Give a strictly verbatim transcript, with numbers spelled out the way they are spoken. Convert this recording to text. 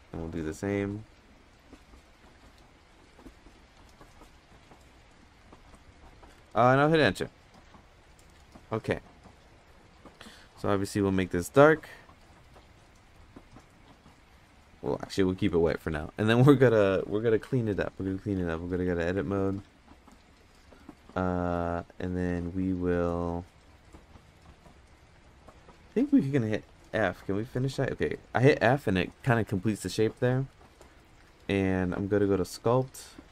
And we'll do the same. Uh, and I'll hit enter. Okay. So obviously we'll make this dark. Well, actually we'll keep it white for now. And then we're gonna we're gonna clean it up. We're gonna clean it up. We're gonna go to edit mode. Uh, and then we will. I think we're gonna hit F. Can we finish that? Okay, I hit F and it kind of completes the shape there. And I'm gonna go to sculpt.